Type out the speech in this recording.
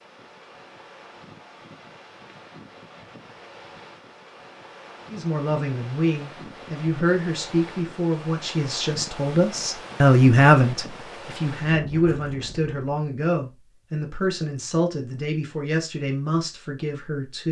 She's more loving than we. Have you heard her speak before of what she has just told us? No, you haven't. If you had, you would have understood her long ago. And the person insulted the day before yesterday must forgive her too.